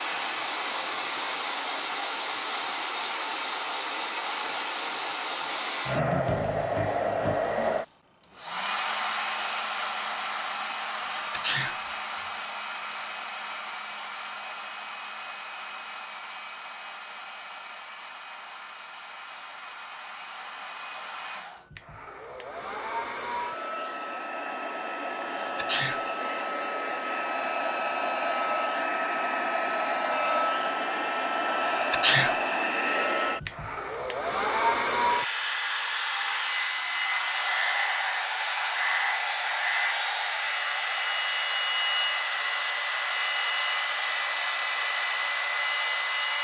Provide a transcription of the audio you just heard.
(no speech)